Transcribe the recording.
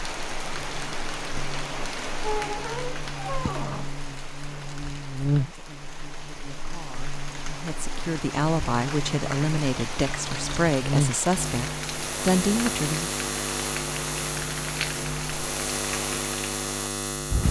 Had secured the alibi which had eliminated Dexter Sprague as a suspect, Dundee retreated.